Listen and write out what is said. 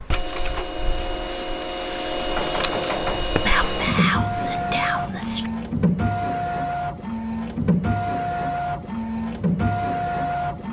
About the house and down the street.